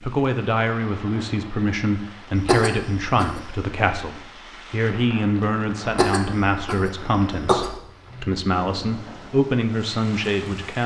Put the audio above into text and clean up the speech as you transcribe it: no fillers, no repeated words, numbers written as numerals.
took away the diary with Lucy's permission, and carried it in triumph to the castle. Here he and Bernard sat down to master its contents. Miss Malison, opening her sunshade which cast